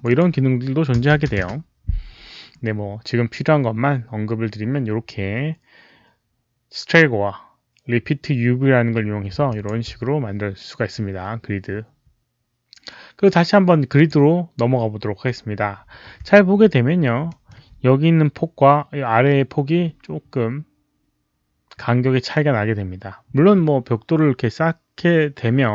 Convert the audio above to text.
뭐 이런 기능들도 존재하게 돼요. 네, 뭐 지금 필요한 것만 언급을 드리면 이렇게 스트레고와 리피트 UV라는 걸 이용해서 이런 식으로 만들 수가 있습니다. 그리드. 그리고 다시 한번 그리드로 넘어가 보도록 하겠습니다. 잘 보게 되면요, 여기 있는 폭과 아래의 폭이 조금 간격의 차이가 나게 됩니다. 물론 뭐 벽돌을 이렇게 쌓게 되면